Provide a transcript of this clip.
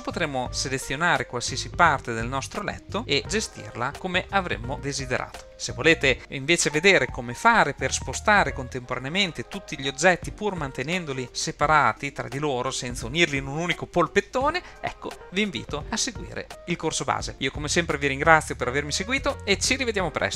Potremo selezionare qualsiasi parte del nostro letto e gestirla come avremmo desiderato. Se volete invece vedere come fare per spostare contemporaneamente tutti gli oggetti pur mantenendoli separati tra di loro senza unirli in un unico polpettone, ecco, vi invito a seguire il corso base. Io come sempre vi ringrazio per avermi seguito e ci rivediamo presto.